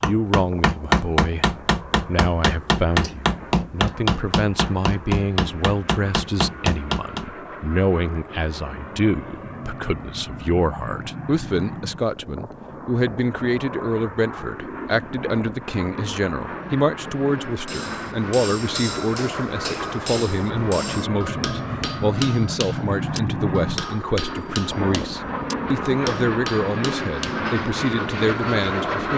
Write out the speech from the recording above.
You wrong me, my boy. Now I have found you. Nothing prevents my being as well-dressed as anyone, knowing as I do the goodness of your heart. Ruthven, a Scotchman, who had been created Earl of Brentford, acted under the king as general. He marched towards Worcester, and Waller received orders from Essex to follow him and watch his motions, while he himself marched into the west in quest of Prince Maurice. Boasting of their rigor on this head, they proceeded to their demands with